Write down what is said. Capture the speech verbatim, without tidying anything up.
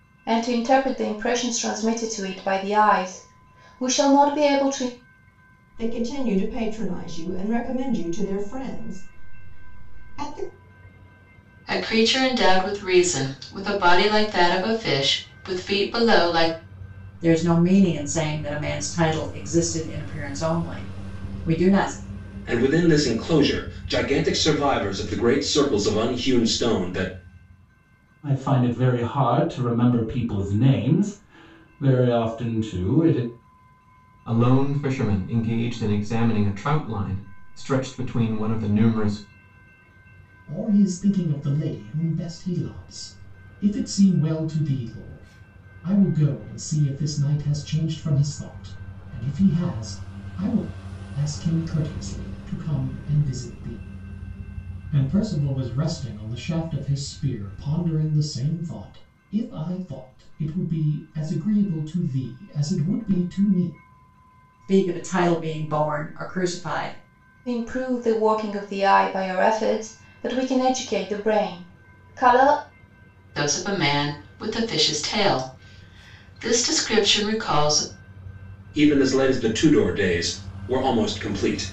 and to interpret the impressions transmitted to it by the eyes, we shall not be able to... They continue to patronize you and recommend you to their friends. At the... A creature endowed with reason, with a body like that of a fish, with feet below like... There's no meaning in saying that a man's title existed in appearance only. We do not... And within this enclosure, gigantic survivors of the great circles of unhewn stone that... I find it very hard to remember people's names. Very often, too, it... it A lone fisherman engaged in examining a trout line, stretched between one of the numerous... Or he is thinking of the lady whom best he loves. If it seem well to thee, Lord, I will go and see if this knight has changed from his thought, and if he has, I will ask him courteously to come and visit thee. And Percival was resting on the shaft of his spear, pondering the same thought. If I thought it would be as agreeable to thee as it would be to me. Speak of a title being born or crucified. We improve the working of the eye by our efforts, but we can educate the brain. Color? Those of a man with a fish's tail. This description recalls... Even as late as the Tudor days, were almost complete.